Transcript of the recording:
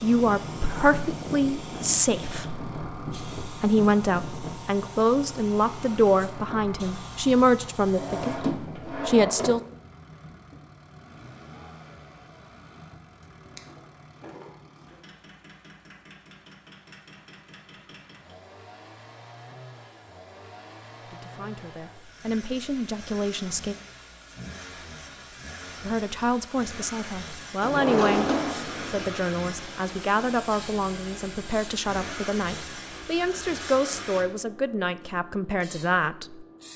You are perfectly safe." And he went out, and closed and locked the door behind him. She emerged from the thicket. She had still to find her there. An impatient ejaculation escaped. She heard a child's voice beside her. "Well, anyway," said the journalist, as we gathered up our belongings and prepared to shut up for the night, "the youngster's ghost story was a good nightcap compared to that."